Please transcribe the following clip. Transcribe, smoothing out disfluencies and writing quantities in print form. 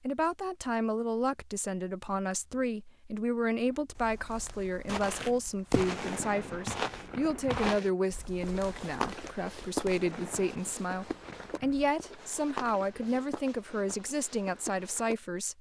And about that time a little luck descended upon us 3, and we were enabled to buy costlier and less wholesome food than Cypher's. "You'll take another whiskey and milk now," Kraft persuaded with Satan's smile. And yet, somehow, I could never think of her as existing outside of Cypher's.